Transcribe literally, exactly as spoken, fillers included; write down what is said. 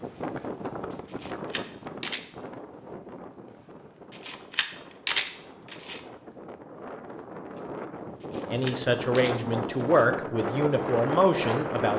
Any such arrangement to work with uniform motion about